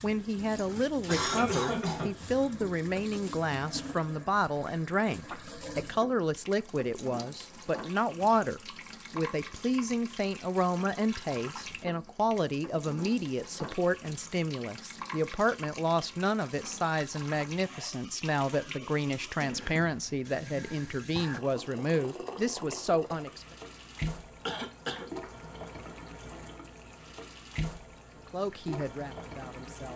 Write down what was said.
When he had a little recovered, he filled the remaining glass from the bottle and drank. A colorless liquid it was, but not water, with a pleasing faint aroma and taste, and a quality of immediate support and stimulus. The apartment lost none of its size and magnificence now that the greenish transparency that had intervened was removed. This was so unexpected. The cloak he had wrapped about himself